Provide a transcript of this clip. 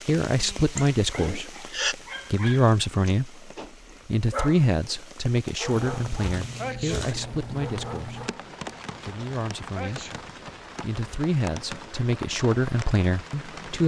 Here I split my discourse. Give me your arm, Sophronia. Into 3 heads to make it shorter and plainer. Here I split my discourse. Give me your arm, Sophronia. Into 3 heads to make it shorter and plainer. 2